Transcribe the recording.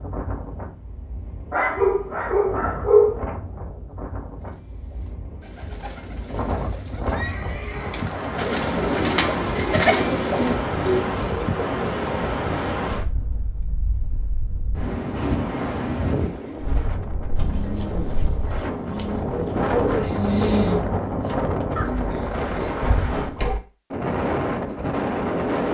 (no speech)